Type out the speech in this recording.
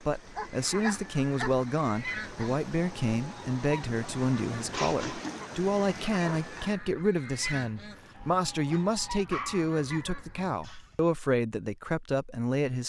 But as soon as the king was well gone, the white bear came and begged her to undo his collar. "Do all I can't get rid of this hen. Master, you must take it too, as you took the cow." So afraid that they crept up and lay at his